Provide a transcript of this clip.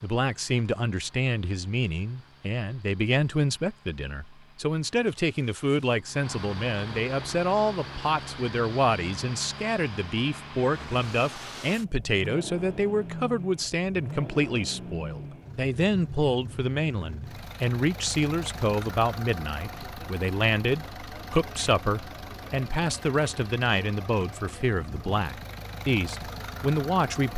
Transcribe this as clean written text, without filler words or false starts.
The blacks seemed to understand his meaning, and they began to inspect the dinner. So instead of taking the food like sensible men, they upset all the pots with their waddies and scattered the beef, pork, plum duff, and potatoes so that they were covered with sand and completely spoiled. They then pulled for the mainland and reached Sealer's Cove about midnight, where they landed, cooked supper, and passed the rest of the night in the boat for fear of the black. East, when the watch reported